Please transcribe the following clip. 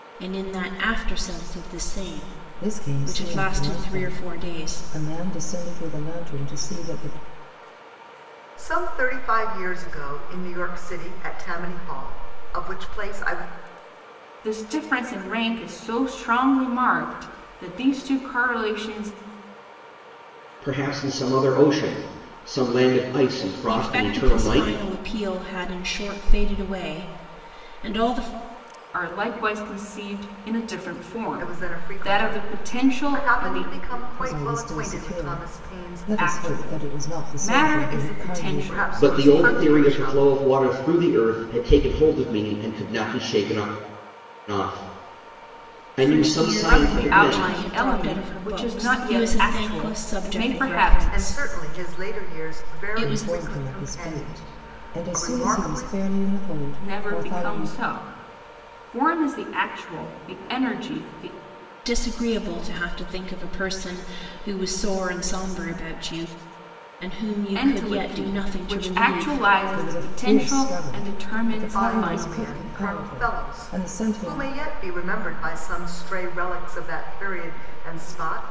and in that after-sense of this same, which had lasted 3 or 4 days, a man descended with a lantern to see that the... Some 35 years ago in New York City at Tammany Hall, of which place I... This difference in rank is so strongly marked that these two correlations... Perhaps in some other ocean, some land of ice and frost and eternal night. The final appeal had in short faded away, and all the... are likewise conceived in a different form, that of the potential and the become quite well acquainted with Thomas Paine's action. Matter is the potential. But the old theory of the flow of water through the earth had taken hold of me and could not be shaken off. I knew some scientific outline element which is not yet actual, may perhaps, and certainly his later years very frequently companion, and as soon as he was fairly in the hold, never become so. Form is the actual, the energy, the... Disagreeable to have to think of a person who was sore and somber about you, and whom you could yet do nothing to relieve. Which actualizes the potential and determines the mind. Fellows, and the who may yet be remembered by some stray relics of that period and spot.